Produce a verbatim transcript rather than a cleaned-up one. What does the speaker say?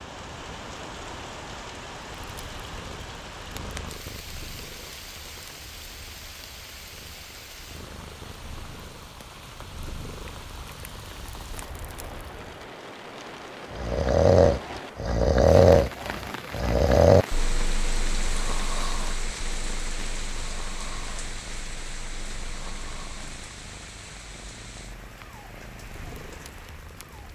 (no speech)